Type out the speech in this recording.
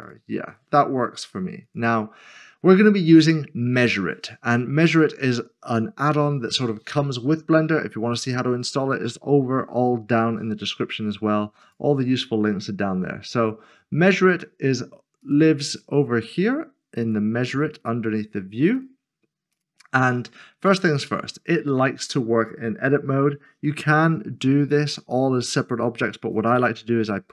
Yeah, that works for me. Now, we're going to be using Measure It, and Measure It is an add-on that sort of comes with Blender. If you want to see how to install it, it's over all down in the description as well. All the useful links are down there. So Measure It lives over here in the Measure It underneath the view. And first things first, it likes to work in edit mode. You can do this all as separate objects, but what I like to do is I